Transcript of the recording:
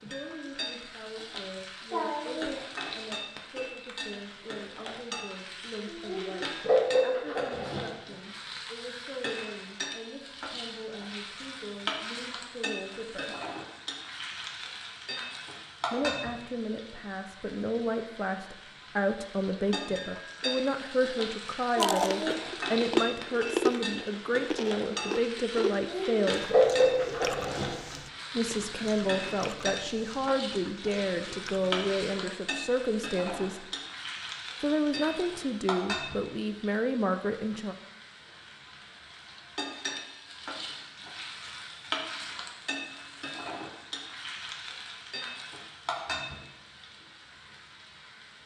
Minute after minute passed, but no light flashed out on the Big Dipper. It would not hurt her to cry a little, and it might hurt somebody a great deal if the Big Dipper light failed. Mrs. Campbell felt that she hardly dared to go away under such circumstances, so there was nothing to do but leave Mary Margaret in charge.